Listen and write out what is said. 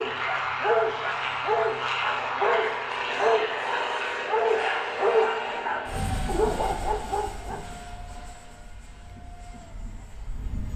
(no speech)